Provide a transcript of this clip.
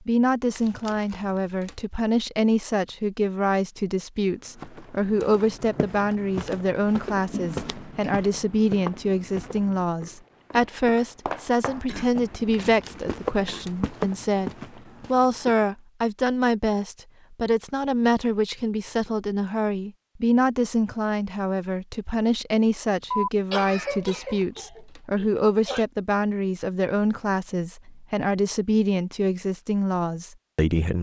Be not disinclined, however, to punish any such who give rise to disputes, or who overstep the boundaries of their own classes and are disobedient to existing laws. At first, Sazen pretended to be vexed at the question, and said, "Well, sir, I've done my best, but it's not a matter which can be settled in a hurry." Be not disinclined, however, to punish any such who give rise to disputes, or who overstep the boundaries of their own classes and are disobedient to existing laws. Lady Hen